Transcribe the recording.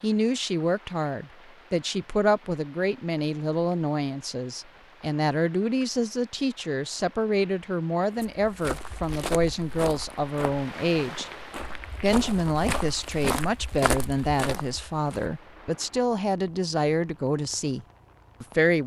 He knew she worked hard, that she put up with a great many little annoyances, and that her duties as a teacher separated her more than ever from the boys and girls of her own age. Benjamin liked this trade much better than that of his father, but still had a desire to go to sea. The ferry